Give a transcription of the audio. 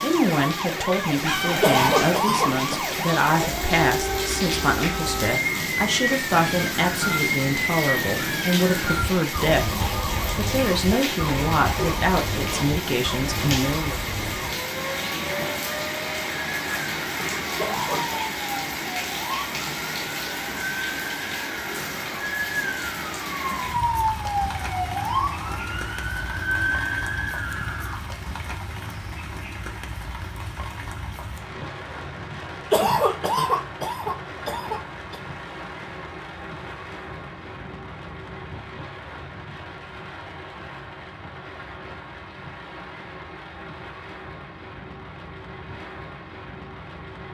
Anyone had told me beforehand of these months that I had passed since my uncle's death, I should have thought them absolutely intolerable and would have preferred death. But there is no human lot without its mitigations and amenities.